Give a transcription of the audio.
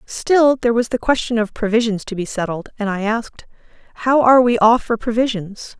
Still, there was the question of provisions to be settled, and I asked, "How are we off for provisions?"